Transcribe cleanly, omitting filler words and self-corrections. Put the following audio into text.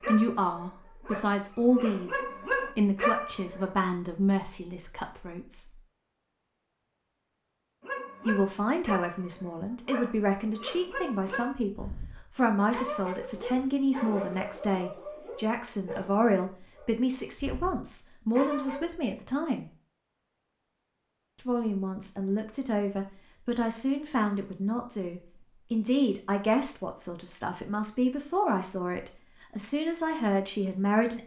And you are, besides all these, in the clutches of a band of merciless cut-throats." "You will find, however, Miss Morland, it would be reckoned a cheap thing by some people, for I might have sold it for 10 guineas more the next day. Jackson, of Oriel, bid me 60 at once. Morland was with me at the time." "I read the volume once and looked it over, but I soon found it would not do. Indeed, I guessed what sort of stuff it must be before I saw it. As soon as I heard she had married an